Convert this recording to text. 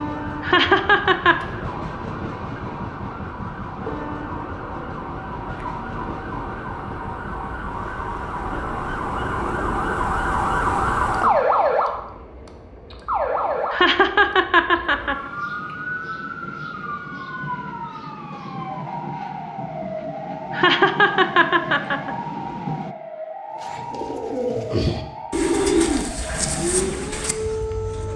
(no speech)